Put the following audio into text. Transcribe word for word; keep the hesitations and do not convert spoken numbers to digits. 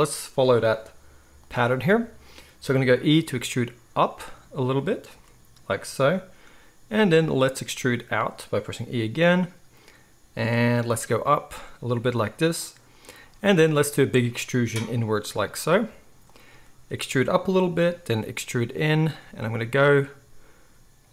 Let's follow that pattern here. So I'm going to go E to extrude up a little bit, like so. And then let's extrude out by pressing E again. And let's go up a little bit like this. And then let's do a big extrusion inwards like so. Extrude up a little bit, then extrude in, and I'm going to go